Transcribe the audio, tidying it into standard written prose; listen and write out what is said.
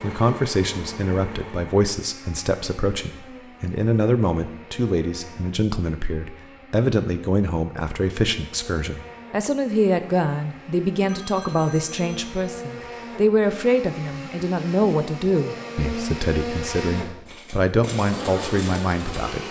The conversation was interrupted by voices and steps approaching, and in another moment 2 ladies and a gentleman appeared, evidently going home after a fishing excursion. As soon as he had gone, they began to talk about this strange person. They were afraid of him and did not know what to do, said Teddy, considering. But I don't mind altering my mind about it.